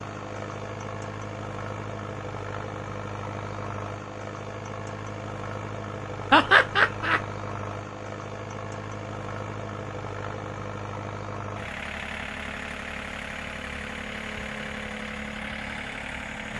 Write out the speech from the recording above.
(no speech)